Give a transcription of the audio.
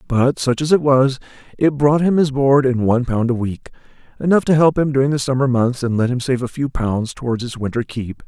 But such as it was, it brought him his board and £1 a week, enough to help him during the summer months and let him save a few pounds towards his winter keep.